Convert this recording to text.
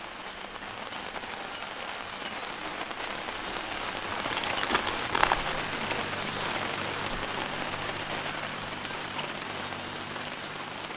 (no speech)